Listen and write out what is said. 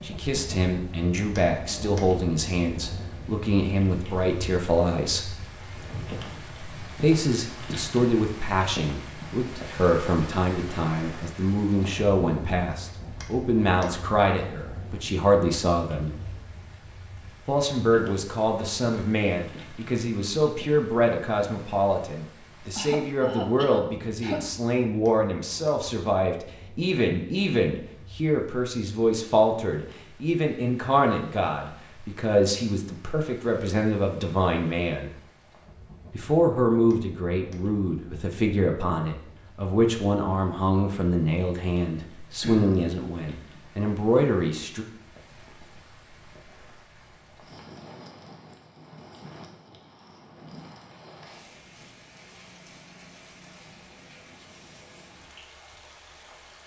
She kissed him and drew back, still holding his hands, looking at him with bright, tearful eyes. Faces distorted with passion looked at her from time to time as the moving show went past. Open mouths cried at her, but she hardly saw them. Felsenburgh was called the Son of Man because he was so purebred a cosmopolitan, the savior of the world because he had slain war and himself survived, even, here Percy's voice faltered, even incarnate God, because he was the perfect representative of divine man. Before her moved a great rood with a figure upon it, of which one arm hung from the nailed hand, swinging as it went. An embroidery